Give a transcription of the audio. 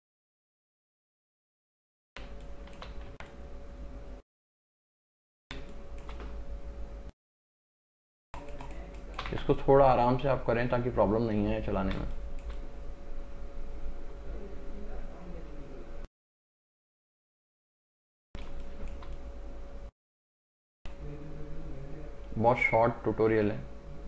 इसको थोड़ा आराम से आप करें ताकि प्रॉब्लम नहीं है चलाने में। बहुत शॉर्ट ट्यूटोरियल है।